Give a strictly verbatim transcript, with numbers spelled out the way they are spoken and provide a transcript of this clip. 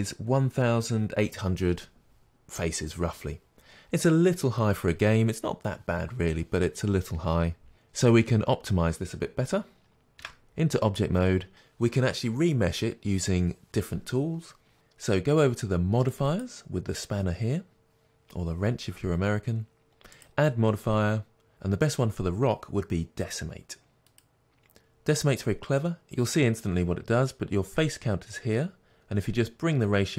is one thousand eight hundred faces roughly. It's a little high for a game. It's not that bad really, but it's a little high. So we can optimize this a bit better. Into object mode, we can actually remesh it using different tools. So go over to the modifiers with the spanner here, or the wrench if you're American. Add modifier, and the best one for the rock would be decimate. Decimate's very clever. You'll see instantly what it does, but your face count is here, and if you just bring the ratio